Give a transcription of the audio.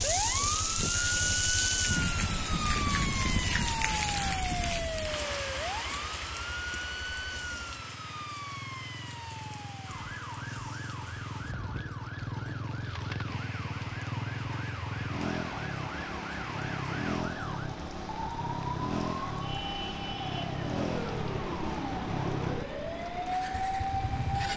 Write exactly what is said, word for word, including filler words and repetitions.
(no speech)